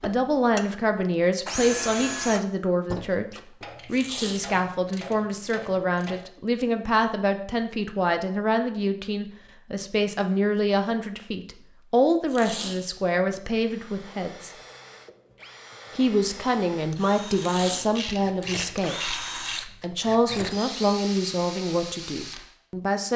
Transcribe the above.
A double line of carbineers, placed on each side of the door of the church, reached to the scaffold and formed a circle around it, leaving a path about 10 feet wide, and around the guillotine a space of nearly 100 feet. All the rest of the square was paved with heads. He was cunning and might devise some plan of escape, and Charles was not long in resolving what to do. By